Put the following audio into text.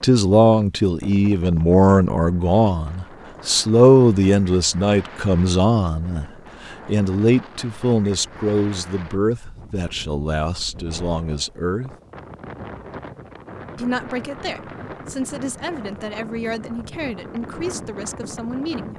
'Tis long till eve and morn are gone, slow the endless night comes on, and late to fullness grows the birth that shall last as long as earth. Do not break it there, since it is evident that every yard that he carried it increased the risk of someone meeting him.